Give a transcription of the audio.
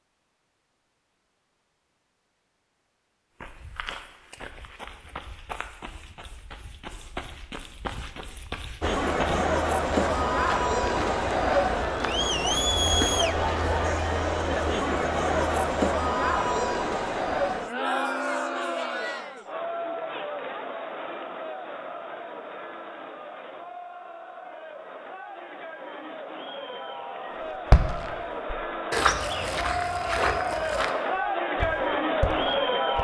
(no speech)